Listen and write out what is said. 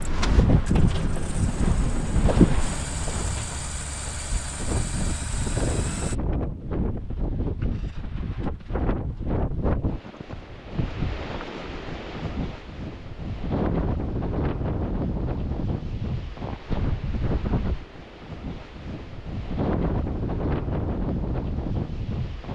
(no speech)